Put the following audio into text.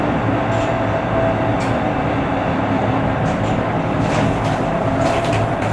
(no speech)